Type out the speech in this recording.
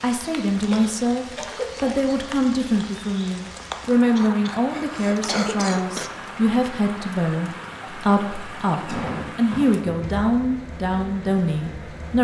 I say them to myself, but they would come differently from you, remembering all the cares and trials you have had to bear. Up, up, and here we go down, down, downy.